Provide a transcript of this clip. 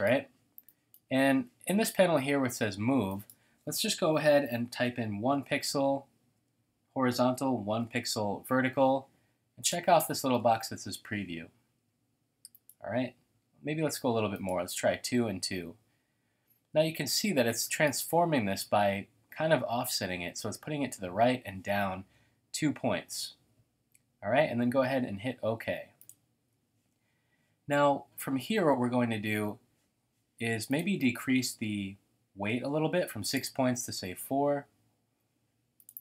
right? And in this panel here where it says move, let's just go ahead and type in 1 pixel horizontal, 1 pixel vertical, and check off this little box that says preview. All right, maybe let's go a little bit more. Let's try 2 and 2. Now you can see that it's transforming this by kind of offsetting it, so it's putting it to the right and down 2 points. All right, and then go ahead and hit OK. Now from here what we're going to do is maybe decrease the weight a little bit from 6 points to say 4.